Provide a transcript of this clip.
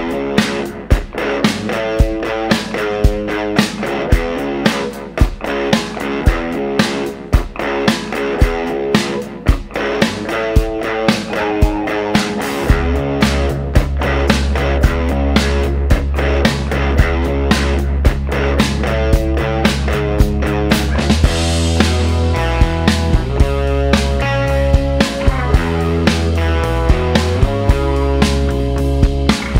(no speech)